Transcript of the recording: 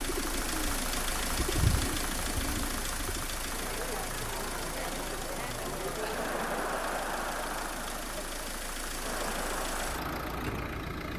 (no speech)